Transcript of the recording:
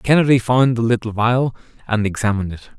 Kennedy found the little vial and examined it.